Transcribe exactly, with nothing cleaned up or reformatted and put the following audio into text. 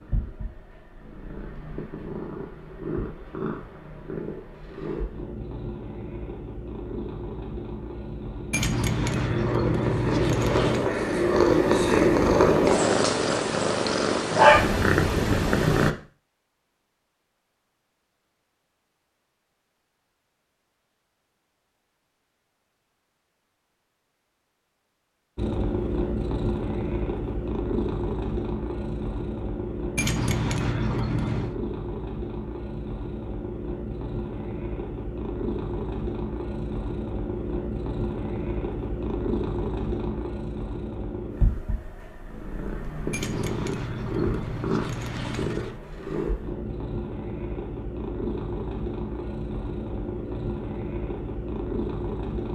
(no speech)